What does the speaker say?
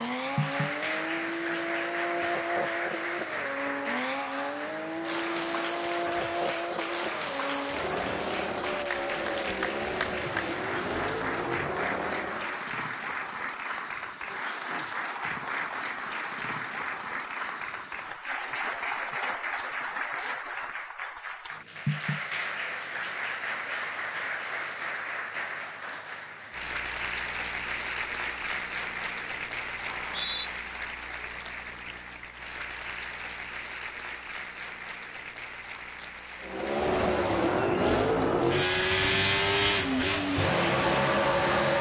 (no speech)